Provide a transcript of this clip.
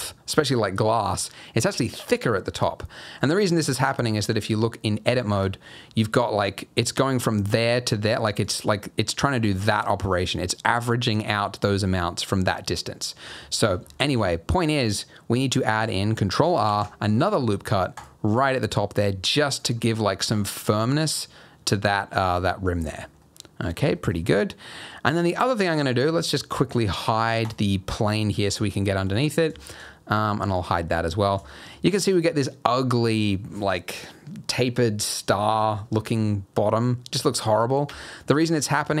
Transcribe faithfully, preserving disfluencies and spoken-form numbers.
especially like glass, it's actually thicker at the top. And the reason this is happening is that if you look in edit mode, you've got like, it's going from there to there, like it's like, it's trying to do that operation. It's averaging out those amounts from that distance. So anyway, point is, we need to add in Control R, another loop cut right at the top there, just to give like some firmness to that, uh, that rim there. Okay, pretty good. And then the other thing I'm gonna do, let's just quickly hide the plane here so we can get underneath it. Um, and I'll hide that as well. You can see we get this ugly, like tapered star looking bottom. Just looks horrible. The reason it's happening